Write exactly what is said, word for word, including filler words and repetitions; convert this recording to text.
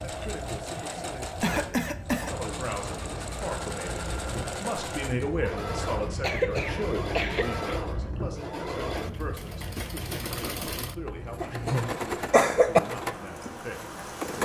Must be made aware that the Solid Secretary showed that these powers pleasant and persons clearly how much